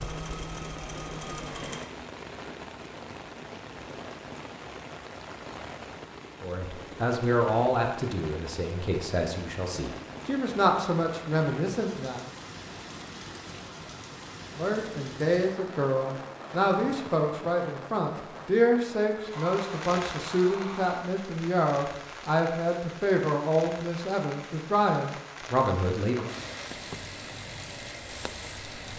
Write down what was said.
Or, as we are all apt to do in the same case, as you shall see. Humor's not so much reminiscent now. Flirt and gay as a girl. Now these folks right in front, dear sakes, noticed a bunch of Susan, catnip, and yarrow I've had to favor old Miss Evans with drying. Robin Hood laid